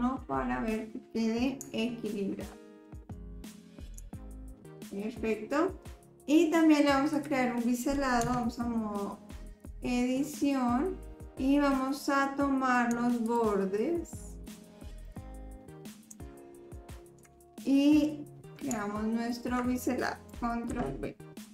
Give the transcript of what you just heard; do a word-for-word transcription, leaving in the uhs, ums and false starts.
para ver que quede equilibrado. Perfecto. Y también le vamos a crear un biselado. Vamos a modo edición y vamos a tomar los bordes y creamos nuestro biselado. Control B.